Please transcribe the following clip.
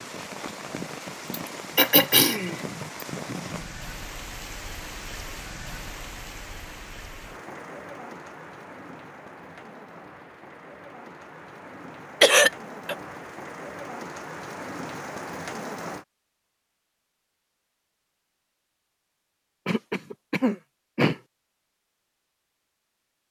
(no speech)